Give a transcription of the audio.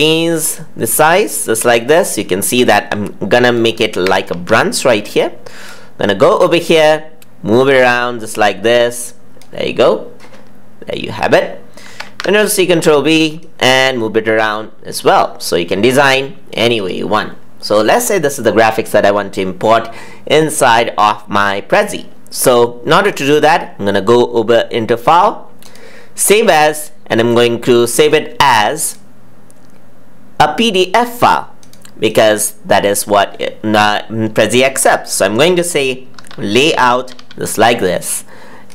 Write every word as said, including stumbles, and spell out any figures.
Is the size just like this. You can see that I'm gonna make it like a brunch right here. I'm gonna go over here, move it around just like this. There you go. There you have it. Control C, Control V, and move it around as well. So you can design any way you want. So let's say this is the graphics that I want to import inside of my Prezi. So in order to do that, I'm gonna go over into File, Save As, and I'm going to save it as a P D F file, because that is what it, uh, Prezi accepts. So I'm going to say layout just like this,